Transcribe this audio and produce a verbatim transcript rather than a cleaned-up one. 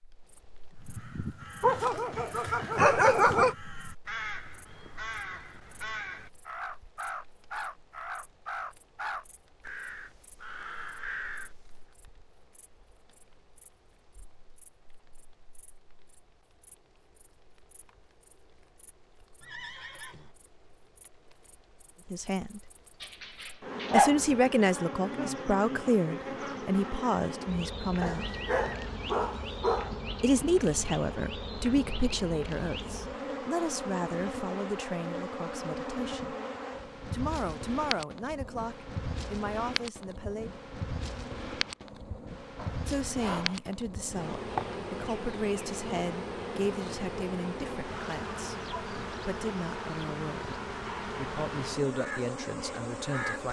His hand. As soon as he recognized Lecoq, his brow cleared, and he paused in his promenade. It is needless, however, to recapitulate her oaths. Let us rather follow the train of Lecoq's meditation. Tomorrow, tomorrow, at nine o'clock, in my office in the Palais. So saying, he entered the cell. The culprit raised his head, gave the detective an indifferent glance, but did not utter a word. He partly sealed up the entrance and returned to flight.